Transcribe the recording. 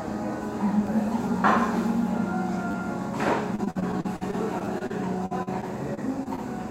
(no speech)